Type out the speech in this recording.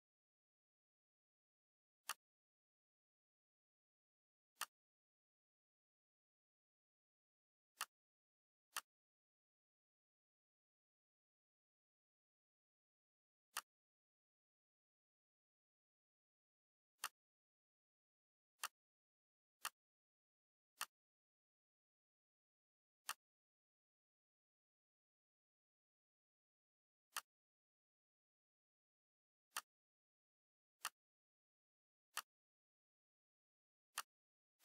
(no speech)